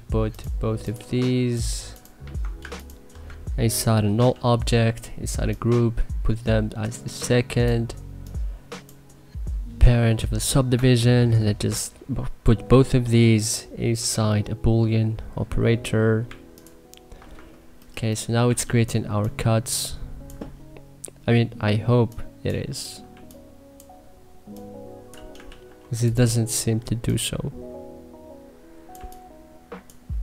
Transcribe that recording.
put both of these inside a null object, inside a group, put them as the second parent of the subdivision, and then just put both of these inside a boolean operator. Okay, so now it's creating our cuts. I mean, I hope it is, because it doesn't seem to do so.